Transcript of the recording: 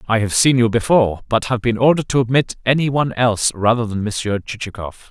I have seen you before, but have been ordered to admit anyone else rather than Monsieur Chichikov.